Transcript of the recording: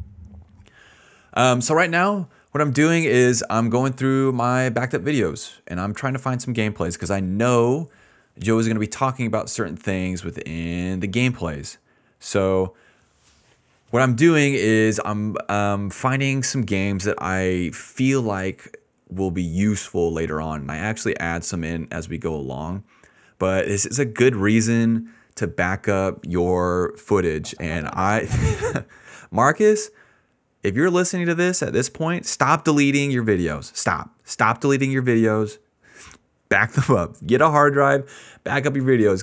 So right now, what I'm doing is I'm going through my backed up videos and I'm trying to find some gameplays because I know Joe is going to be talking about certain things within the gameplays. So what I'm doing is I'm finding some games that I feel like will be useful later on. And I actually add some in as we go along. But this is a good reason to back up your footage. And Marcus, if you're listening to this at this point, stop deleting your videos. Stop deleting your videos. Back them up. Get a hard drive, back up your videos.